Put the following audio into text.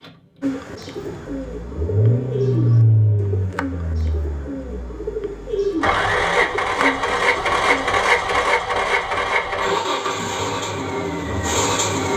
(no speech)